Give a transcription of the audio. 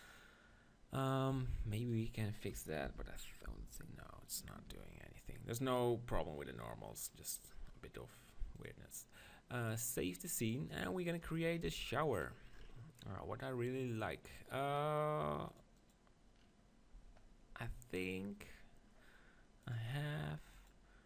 Maybe we can fix that, but I don't think, no, it's not doing anything. There's no problem with the normals, just a bit of weirdness. Save the scene, and we're gonna create a shower. What I really like, I think I have